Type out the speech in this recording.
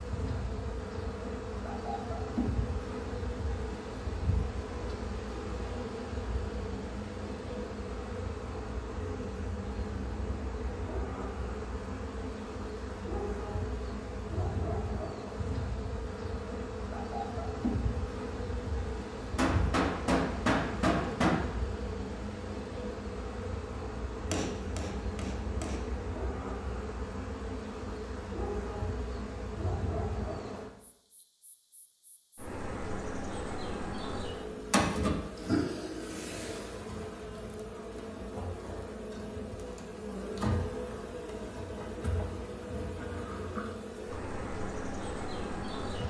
(no speech)